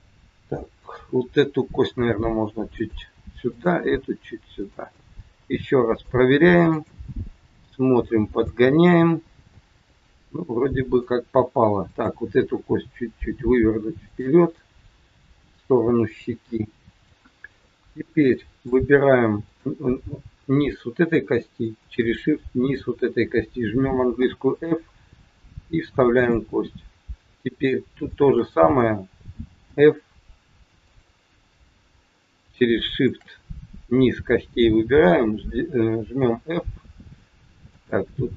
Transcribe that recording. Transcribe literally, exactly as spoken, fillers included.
Так, вот эту кость, наверное, можно чуть сюда, эту чуть сюда. Еще раз проверяем, смотрим, подгоняем. Ну, вроде бы как попало. Так, вот эту кость чуть-чуть вывернуть вперед, в сторону щеки. Теперь выбираем низ вот этой кости, через Shift низ вот этой кости, жмем английскую F и вставляем кость. Теперь тут то же самое, F, через Shift низ костей выбираем, жмем F. Так, тут